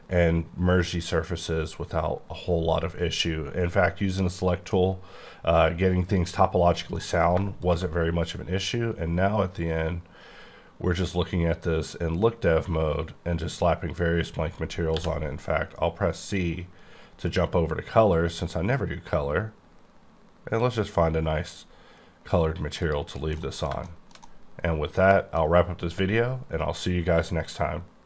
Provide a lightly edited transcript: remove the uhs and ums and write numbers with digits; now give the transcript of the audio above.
and merge these surfaces without a whole lot of issue. In fact, using the select tool, getting things topologically sound wasn't very much of an issue. And now at the end, we're just looking at this in look dev mode and just slapping various blank materials on it. In fact, I'll press C to jump over to color since I never do color. And let's just find a nice colored material to leave this on. And with that, I'll wrap up this video and I'll see you guys next time.